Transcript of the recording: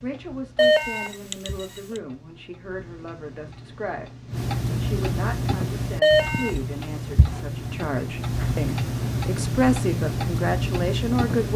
Rachel was still standing in the middle of the room when she heard her lover thus described, but she would not condescend to plead in answer to such a charge. Expressive of congratulation or goodwill.